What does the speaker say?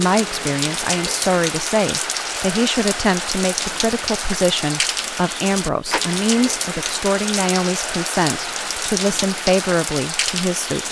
my experience, I am sorry to say that he should attempt to make the critical position of Ambrose a means of extorting Naomi's consent to listen favorably to his suit.